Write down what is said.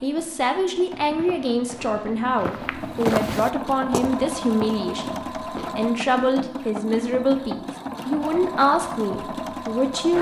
He was savagely angry against Torpenhow, who had brought upon him this humiliation, and troubled his miserable peace. "You wouldn't ask me, would you,